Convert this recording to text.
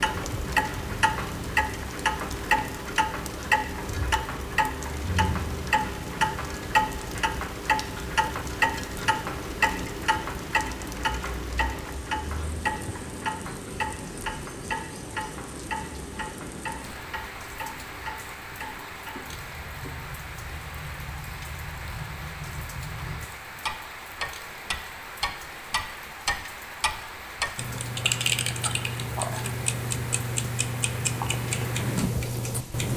(no speech)